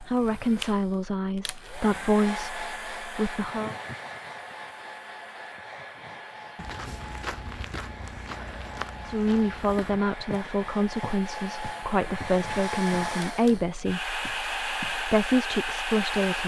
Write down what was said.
How reconcile those eyes, that voice, with the heart? Serenely follow them out to their full consequences. Quite the first broken note in A, Bessie. Bessie's cheeks flushed a little.